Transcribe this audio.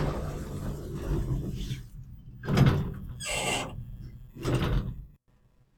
(no speech)